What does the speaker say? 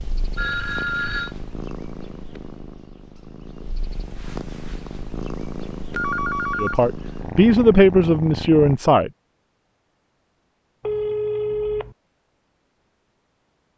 Apart. These are the papers of Monsieur inside.